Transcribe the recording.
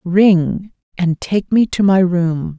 Ring and take me to my room.